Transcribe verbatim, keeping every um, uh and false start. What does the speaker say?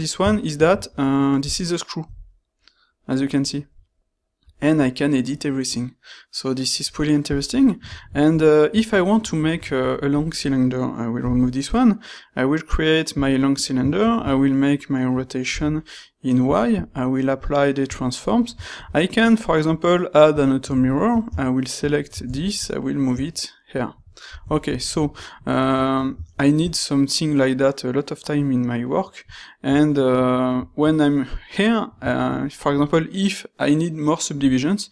this one is that uh, this is a screw, as you can see. And I can edit everything. So this is pretty interesting. And uh, if I want to make a, a long cylinder, I will remove this one. I will create my long cylinder. I will make my rotation in Y. I will apply the transforms. I can, for example, add an auto mirror. I will select this. I will move it here. Okay, so um, I need something like that a lot of time in my work, and uh, when I'm here, uh, for example, if I need more subdivisions,